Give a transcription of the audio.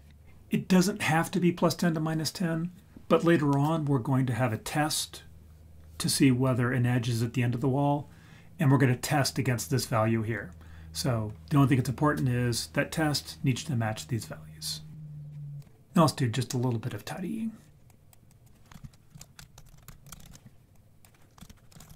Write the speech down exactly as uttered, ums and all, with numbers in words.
It doesn't have to be plus ten to minus ten, but later on we're going to have a test to see whether an edge is at the end of the wall, and we're going to test against this value here. So the only thing that's important is that test needs to match these values. Now let's do just a little bit of tidying.